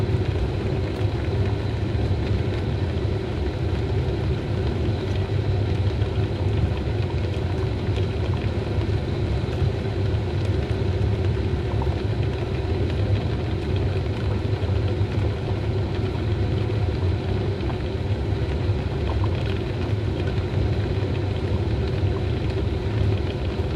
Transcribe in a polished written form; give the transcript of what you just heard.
(no speech)